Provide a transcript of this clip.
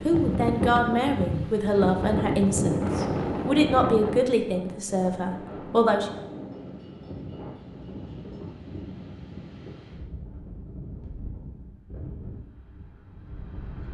Who would then guard Mary with her love and her innocence? Would it not be a goodly thing to serve her, although she...